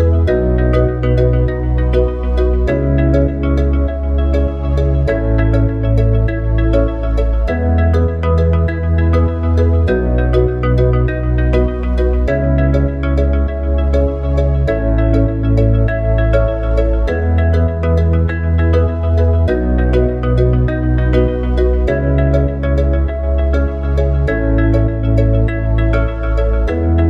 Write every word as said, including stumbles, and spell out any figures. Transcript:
(no speech)